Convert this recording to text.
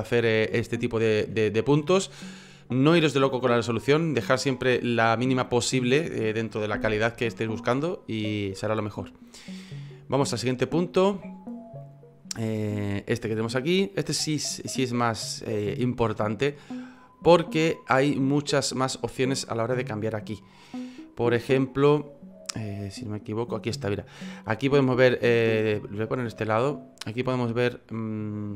hacer este tipo de puntos. No iros de loco con la resolución, dejar siempre la mínima posible dentro de la calidad que estéis buscando y será lo mejor. Vamos al siguiente punto. Este que tenemos aquí. Este sí es más importante porque hay muchas más opciones a la hora de cambiar aquí. Por ejemplo, si no me equivoco, aquí está, mira. Aquí podemos ver, voy a poner este lado. Aquí podemos ver